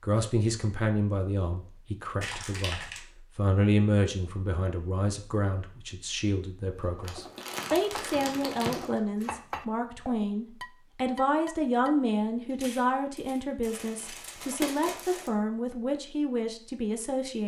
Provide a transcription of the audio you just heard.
Grasping his companion by the arm, he crept to the right, finally emerging from behind a rise of ground which had shielded their progress. Late Samuel L. Clemens, Mark Twain, advised a young man who desired to enter business to select the firm with which he wished to be associated.